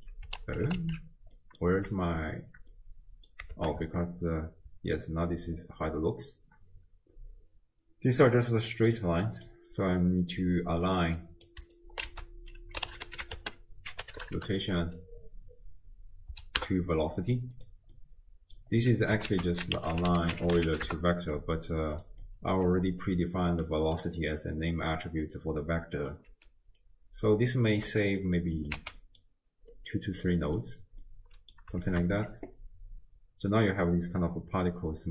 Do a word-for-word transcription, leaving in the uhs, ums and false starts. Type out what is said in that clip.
where's my, oh, because, uh, yes, now this is how it looks. These are just the straight lines, so I need to align rotation to velocity. This is actually just the align Euler to vector, but uh, I already predefined the velocity as a name attribute for the vector. So this may save maybe two to three nodes, something like that. So now you have these kind of particles